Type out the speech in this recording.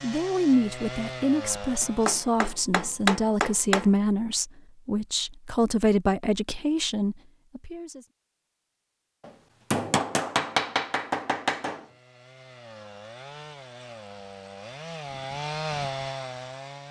There we meet with that inexpressible softness and delicacy of manners, which, cultivated by education, appears as...